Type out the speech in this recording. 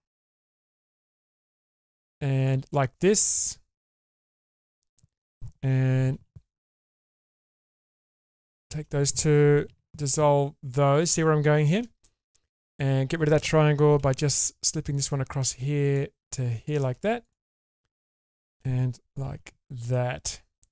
and like this, and take those two, dissolve those. See where I'm going here? And get rid of that triangle by just slipping this one across here to here like that. And like that.